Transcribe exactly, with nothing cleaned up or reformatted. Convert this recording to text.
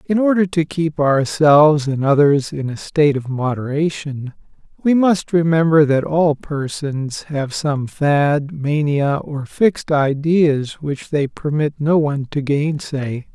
In order to keep ourselves and others in a state of moderation, we must remember that all persons have some fad, mania, or fixed ideas which they permit no one to gainsay.